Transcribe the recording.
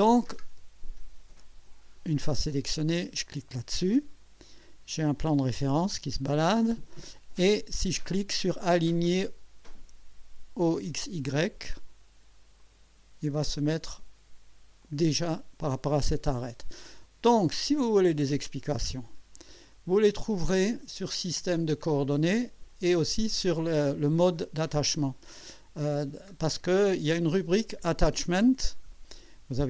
Donc, une fois sélectionné, je clique là-dessus. J'ai un plan de référence qui se balade. Et si je clique sur aligner OXY, il va se mettre déjà par rapport à cette arête. Donc, si vous voulez des explications, vous les trouverez sur système de coordonnées et aussi sur le mode d'attachement. Parce qu'il y a une rubrique attachment. Vous avez